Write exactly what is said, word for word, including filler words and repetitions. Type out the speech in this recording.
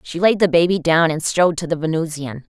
She laid the baby down and strode to the Venusian.